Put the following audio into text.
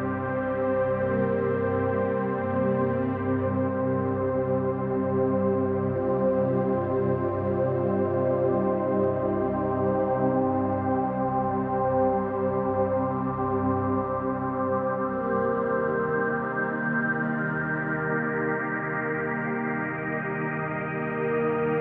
(no speech)